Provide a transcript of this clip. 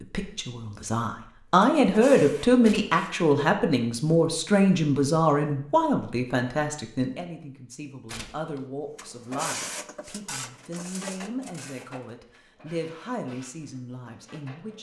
the picture world as I had heard of too many actual happenings more strange and bizarre and wildly fantastic than anything conceivable in other walks of life. People in the film game, as they call it, live highly seasoned lives in which